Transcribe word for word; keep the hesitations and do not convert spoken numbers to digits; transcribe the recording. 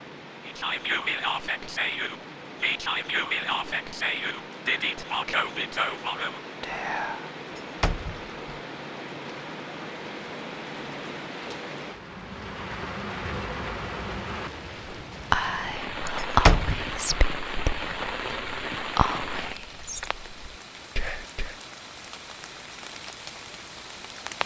Each time you will affect you. Each time you will affect you. Did it Marco with tomorrow? Yeah. I will always be there. Always.